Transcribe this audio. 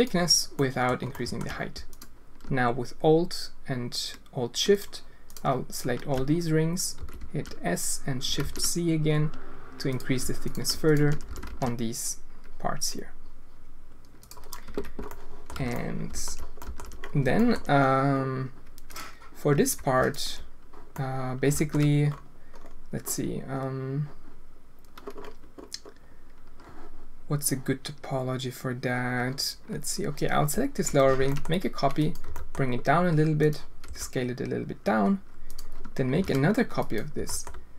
thickness without increasing the height. Now with Alt and Alt Shift, I'll select all these rings, hit S and Shift C again to increase the thickness further on these parts here. And then for this part, basically, let's see, what's a good topology for that? Let's see, okay, I'll select this lower ring, make a copy, bring it down a little bit, scale it a little bit down, then make another copy of this,